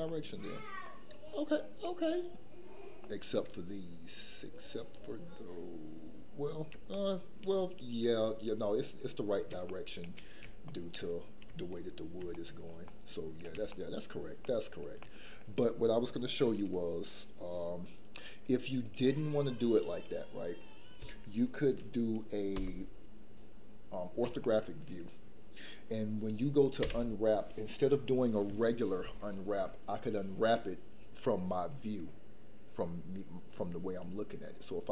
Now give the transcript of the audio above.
direction there. Okay. Except for these. Except for those. Well, yeah, no, it's the right direction due to the way that the wood is going. So yeah, that's correct. That's correct. But what I was going to show you was, if you didn't want to do it like that, right? You could do a orthographic view. And when you go to unwrap, instead of doing a regular unwrap, I could unwrap it from my view, from the way I'm looking at it. So if